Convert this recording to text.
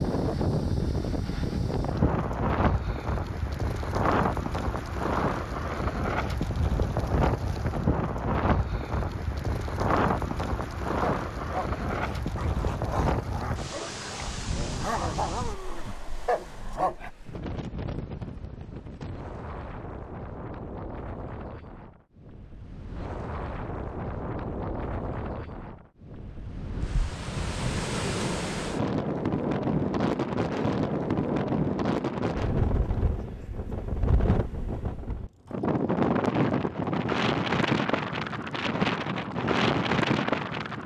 (no speech)